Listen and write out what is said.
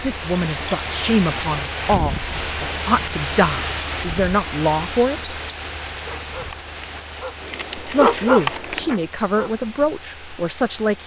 This woman has brought shame upon us all, and ought to die. Is there not law for it? Look you, she may cover it with a brooch, or such like